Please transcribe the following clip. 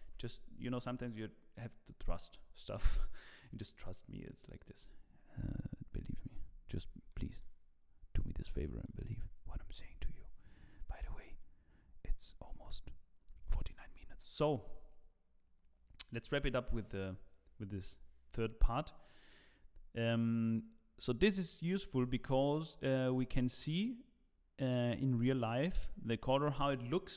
Just, you know, sometimes you have to trust stuff. And just trust me, it's like this. Believe me. Just please do me this favor and believe what I'm saying to you. By the way, it's almost 49 minutes. So let's wrap it up with this third part. So this is useful because we can see in real life the color, how it looks